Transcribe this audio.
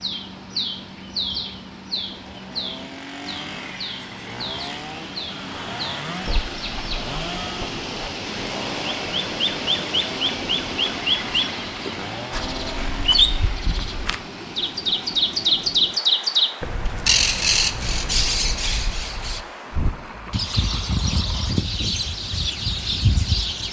(no speech)